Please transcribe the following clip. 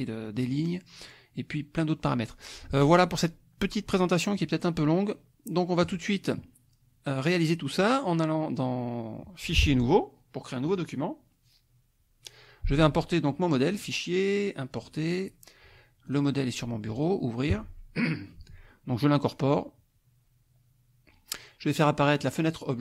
des lignes, et puis plein d'autres paramètres. Voilà pour cette petite présentation qui est peut-être un peu longue. Donc on va tout de suite réaliser tout ça en allant dans Fichier nouveau, pour créer un nouveau document. Je vais importer donc mon modèle, Fichier, importer, le modèle est sur mon bureau, ouvrir, donc je l'incorpore. Je vais faire apparaître la fenêtre